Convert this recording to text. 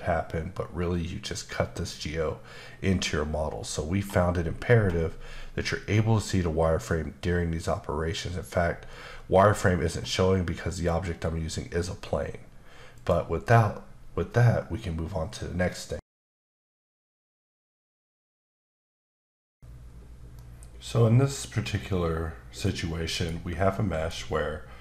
happen, but really you just cut this geo into your model. So we found it imperative that you're able to see the wireframe during these operations. In fact, wireframe isn't showing because the object I'm using is a plane. But with that, we can move on to the next thing. So in this particular situation, we have a mesh where